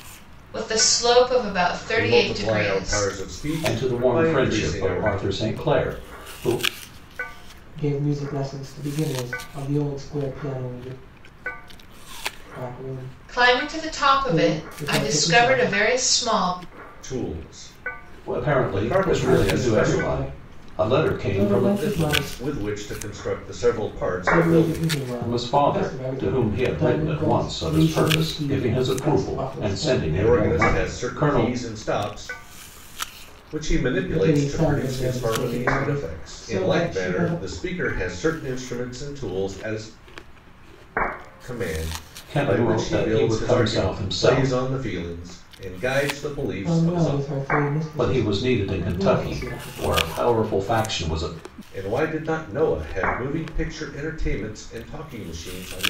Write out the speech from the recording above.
with a slope of about 38 degrees. And to the warm friendship of Arthur St. Clair, who gave music lessons to beginners of the old square piano in the back room. Climbing to the top of it, I discovered a very small tools. Well, apparently, this really is to everyone. A letter came from a business with which to construct the several parts of the building from his father, to whom he had written at once of his purpose, giving his approval and sending him more money. Has certain keys and stops, which he manipulates to produce his harmonies and effects. In like manner, the speaker has certain instruments and tools at his command, by which he builds his argument, plays on the feelings, and guides the beliefs of his own. But he was needed in Kentucky, where a powerful faction was And why did not Noah have moving picture entertainments and talking machines on